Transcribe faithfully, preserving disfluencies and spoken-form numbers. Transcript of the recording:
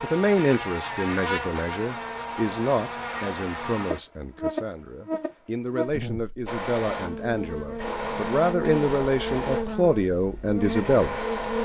But the main interest in Measure for Measure is not, as in Promos and Cassandra, in the relation of Isabella and Angelo, but rather in the relation of Claudio and Isabella.